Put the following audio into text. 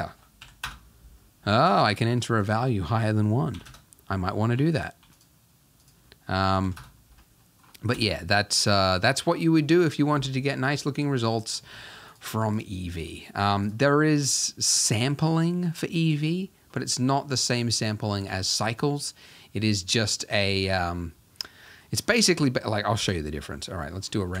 Oh, I can enter a value higher than 1. I might want to do that. But yeah, that's what you would do if you wanted to get nice looking results from Eevee. There is sampling for Eevee, but it's not the same sampling as cycles. It is just a, it's basically like, I'll show you the difference. All right, let's do a random.